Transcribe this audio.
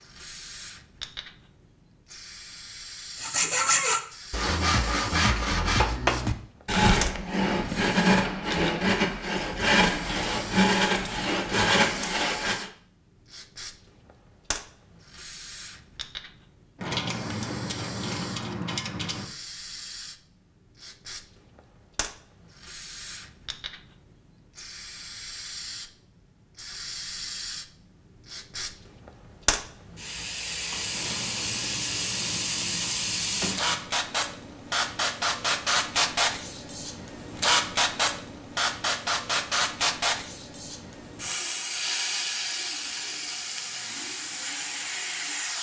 (no speech)